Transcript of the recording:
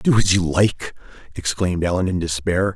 "Do as you like," exclaimed Ellen in despair.